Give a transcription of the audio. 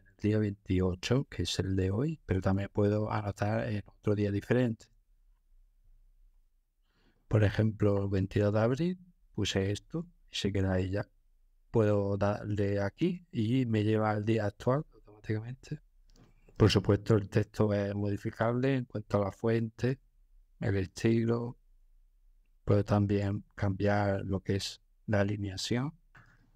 el día 28, que es el de hoy, pero también puedo anotar en otro día diferente. Por ejemplo, el 22 de abril puse esto y se queda ahí ya. Puedo darle aquí y me lleva al día actual automáticamente. Por supuesto, el texto es modificable en cuanto a la fuente, el estilo. Puedo también cambiar lo que es la alineación.